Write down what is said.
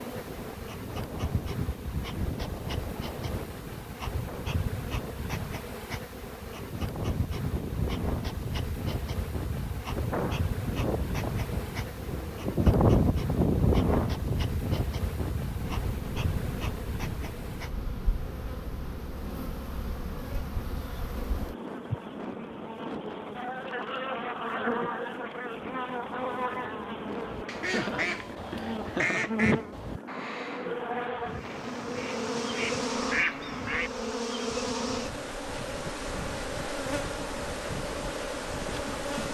(no speech)